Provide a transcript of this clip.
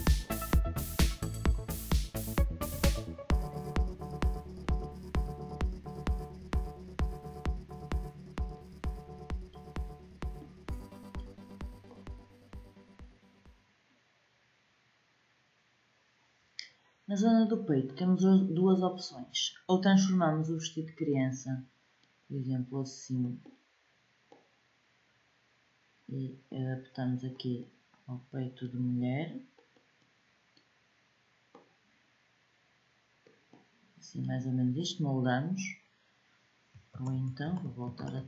Na zona do peito temos duas opções. Ou transformamos o vestido de criança, por exemplo, assim, e adaptamos aqui ao peito de mulher, assim mais ou menos isto, moldamos, ou então vou voltar a